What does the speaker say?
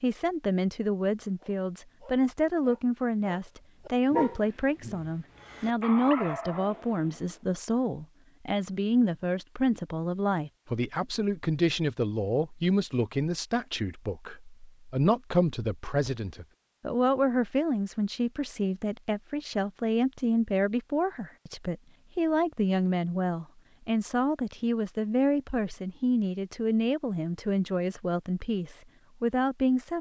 He sent them into the woods and fields, but instead of looking for a nest, they only play pranks on him. Now the noblest of all forms is the soul, as being the first principle of life. For the absolute condition of the law, you must look in the statute book, and not come to the president of... But what were her feelings when she perceived that every shelf lay empty and bare before her? But he liked the young man well, and saw that he was the very person he needed to enable him to enjoy his wealth in peace, without being separated